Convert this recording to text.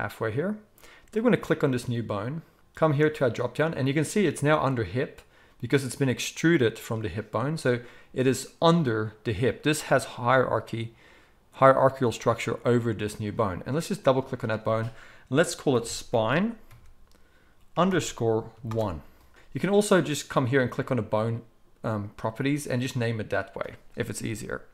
halfway here. Then we're going to click on this new bone, come here to our drop down, and you can see it's now under hip because it's been extruded from the hip bone. So it is under the hip. This has hierarchical structure over this new bone. And let's just double click on that bone. And let's call it spine _1. You can also just come here and click on the bone properties and just name it that way if it's easier.